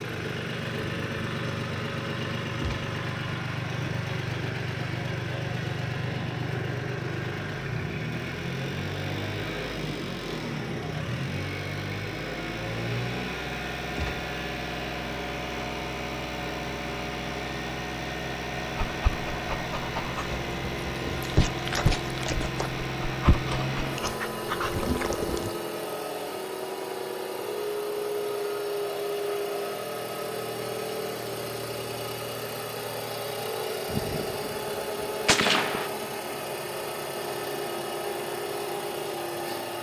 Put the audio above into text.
(no speech)